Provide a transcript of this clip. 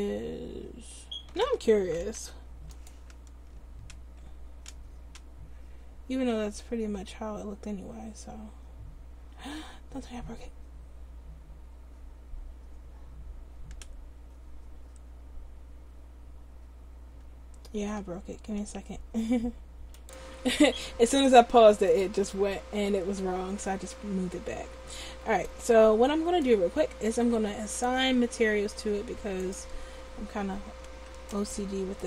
Now I'm curious. Even though that's pretty much how it looked anyway, so. Don't tell me I broke it. Yeah, I broke it. Give me a second. As soon as I paused it, it just went and it was wrong, so I just moved it back. Alright, so what I'm going to do real quick is I'm going to assign materials to it because I'm kind of OCD with